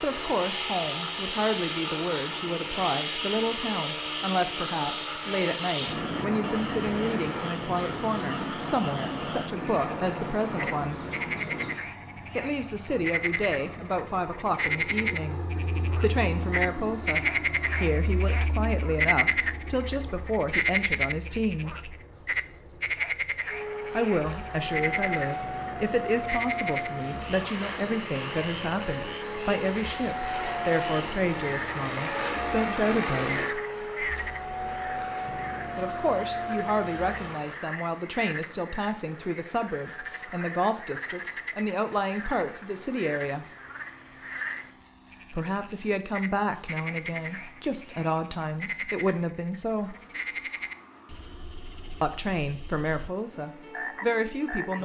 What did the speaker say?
For of course home would hardly be the word she would apply to the little town, unless perhaps, late at night, when you've been sitting reading in a quiet corner somewhere such a book as the present one. It leaves the city every day about 5 o'clock in the evening, the train for Mariposa. Here he worked quietly enough till just before he entered on his teens. I will, as sure as I live, if it is possible for me, let you know everything that has happened, by every ship. Therefore pray, dearest mamma, don't doubt about it. But of course you hardly recognize them while the train is still passing through the suburbs and the golf districts and the outlying parts of the city area. Perhaps if you had come back now and again, just at odd times, it wouldn't have been so. Train for Mariposa. Very few people know